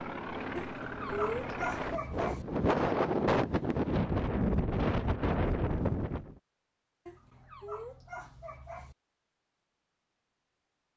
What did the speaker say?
(no speech)